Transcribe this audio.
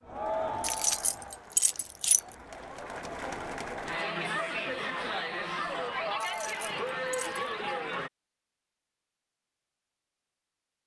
(no speech)